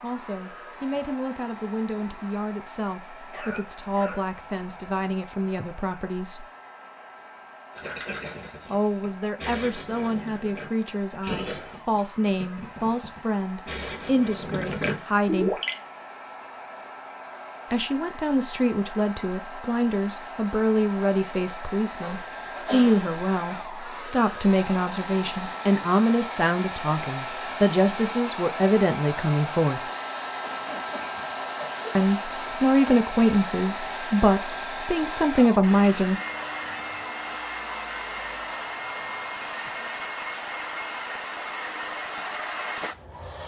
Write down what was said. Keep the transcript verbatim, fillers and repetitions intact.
Also he made him look out of the window into the yard itself, with its tall black fence dividing it from the other properties. Oh, was there ever so unhappy a creature as I, false name, false friend, in disgrace, hiding. As she went down the street which led to it, Blinders, a burly, ruddy-faced policeman, who knew her well, stopped to make an observation. An ominous sound of talking. The justices were evidently coming forth. Friends, nor even acquaintances, but, being something of a miser,